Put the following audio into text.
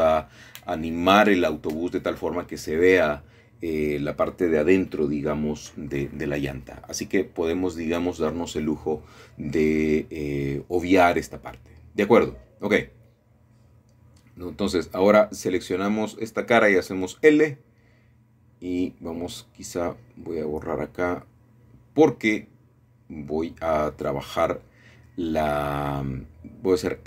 a animar el autobús de tal forma que se vea la parte de adentro, digamos, de la llanta. Así que podemos, digamos, darnos el lujo de obviar esta parte. ¿De acuerdo? Ok. Entonces, ahora seleccionamos esta cara y hacemos L. Y vamos, quizá voy a borrar acá porque voy a trabajar voy a hacer